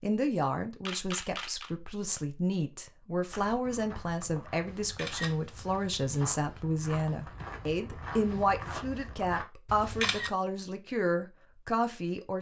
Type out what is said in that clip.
In the yard, which was kept scrupulously neat, were flowers and plants of every description which flourishes in South Louisiana. A maid, in white fluted cap, offered the callers liqueur, coffee, or